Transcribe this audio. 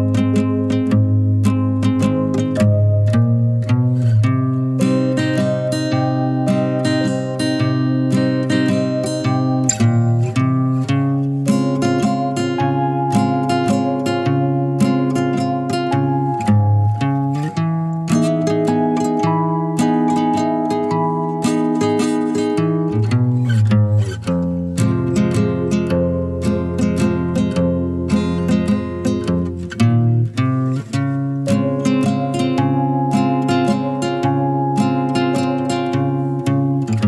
(no speech)